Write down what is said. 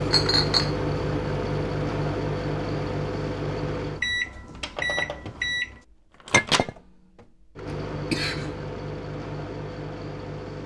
(no speech)